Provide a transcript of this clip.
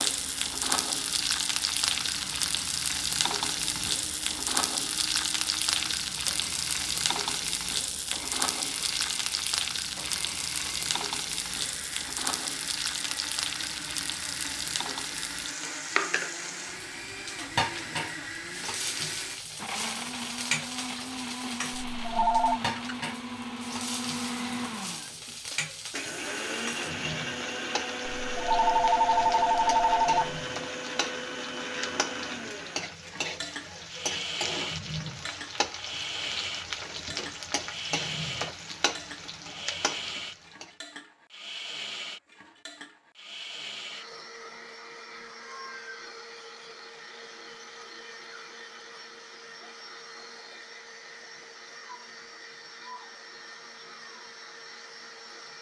(no speech)